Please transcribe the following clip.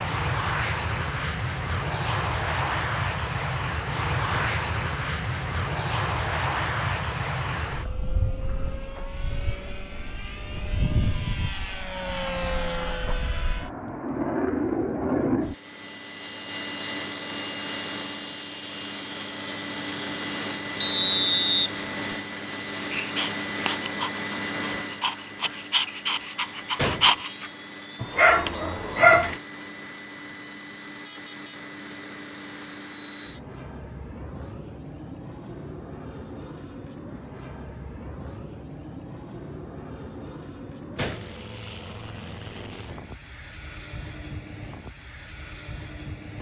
(no speech)